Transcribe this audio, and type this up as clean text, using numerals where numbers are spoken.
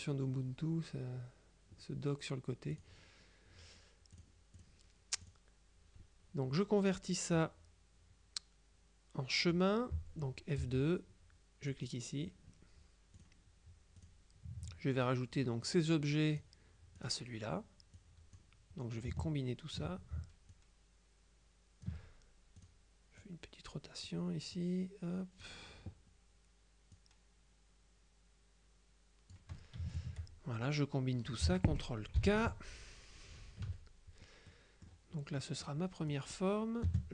d'Ubuntu, ce dock sur le côté. Donc je convertis ça en chemin, donc F2, je clique ici. Je vais rajouter donc ces objets à celui-là. Donc je vais combiner tout ça. Je fais une petite rotation ici, hop. Voilà, je combine tout ça, CTRL K. Donc là, ce sera ma première forme.